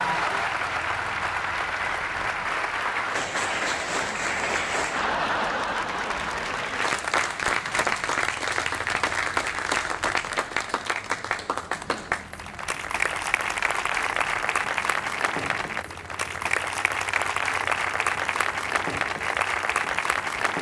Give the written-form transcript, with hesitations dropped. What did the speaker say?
(no speech)